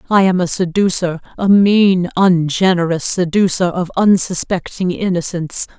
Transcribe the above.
I am a seducer, a mean, ungenerous seducer of unsuspecting innocents.